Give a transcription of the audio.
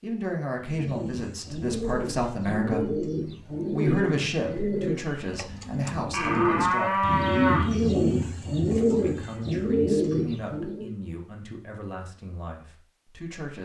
Even during our occasional visits to this part of South America, we heard of a ship, 2 churches, and a house having been struck. It will become tree springing up in you unto everlasting life. 2 churches